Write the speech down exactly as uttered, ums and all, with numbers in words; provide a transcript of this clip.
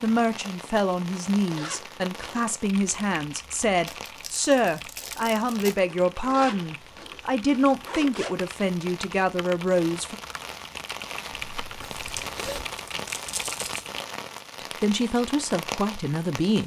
The merchant fell on his knees, and clasping his hands, said, "Sir, I humbly beg your pardon. I did not think it would offend you to gather a rose for..." Then she felt herself quite another being.